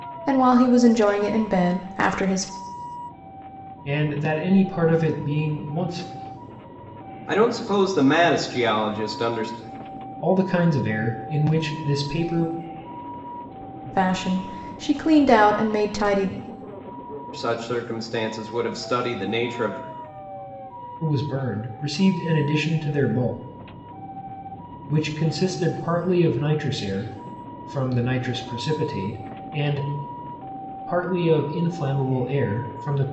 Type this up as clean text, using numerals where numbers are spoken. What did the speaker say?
and while he was enjoying it in bed after his and that any part of it being once... I don't suppose the maddest geologist understood all the kinds of air in which this paper... fashion. She cleaned out and made tidy. Such circumstances would have studied the nature of... who was burned, received an addition to their bulk, which consisted partly of nitrous air, from the nitrous precipitate, and partly of inflammable air, from the